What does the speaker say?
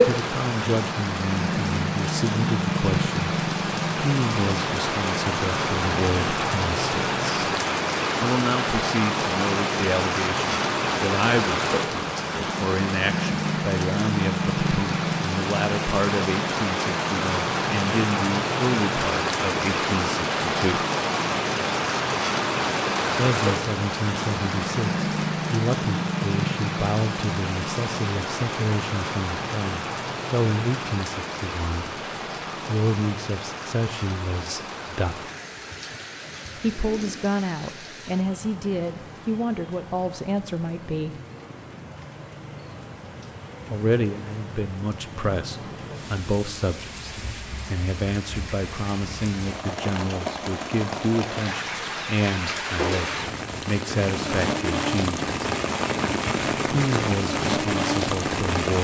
To the calm judgment of mankind was submitted the question, who was responsible for the war of 26? I will now proceed to note the allegation that I was responsible for inaction by the Army of the Potomac in the latter part of 1861 and in the early part of 1862. As in 1776, reluctantly she bowed to the necessity of separation from the crown, so in 1861 the ordinance of succession was adopted. He pulled his gun out, and as he did, he wondered what Bulb's answer might be. Already I have been much pressed on both subjects, and have answered by promising that the generals would give due attention and, I hope, make satisfactory changes. Who was responsible for the war